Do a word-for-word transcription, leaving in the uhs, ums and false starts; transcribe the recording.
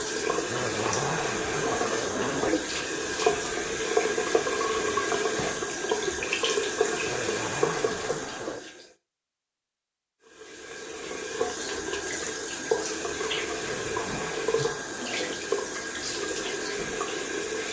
(no speech)